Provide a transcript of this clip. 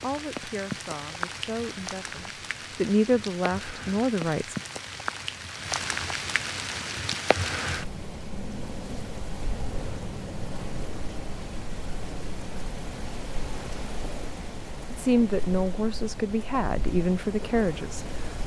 All that Pierre saw was so indefinite that neither the left nor the right. It seemed that no horses could be had, even for the carriages.